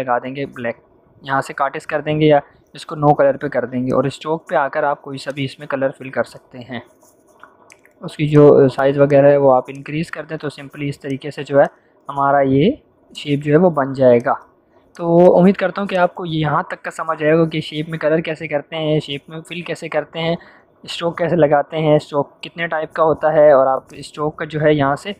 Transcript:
लगा देंगे ब्लैक, यहाँ से काटिस कर देंगे या इसको नो कलर पे कर देंगे और स्ट्रोक पे आकर आप कोई सा भी इसमें कलर फिल कर सकते हैं। उसकी जो साइज़ वगैरह है वो आप इंक्रीज़ कर दें तो सिंपली इस तरीके से जो है हमारा ये शेप जो है वो बन जाएगा। तो उम्मीद करता हूँ कि आपको यहाँ तक का समझ आएगा कि शेप में कलर कैसे करते हैं, शेप में फिल कैसे करते हैं, स्ट्रोक कैसे लगाते हैं, स्ट्रोक कितने टाइप का होता है और आप स्ट्रोक का जो है यहाँ से